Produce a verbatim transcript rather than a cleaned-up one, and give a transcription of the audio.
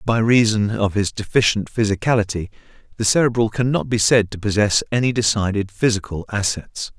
By reason of his deficient physicality, the cerebral cannot be said to possess any decided physical assets.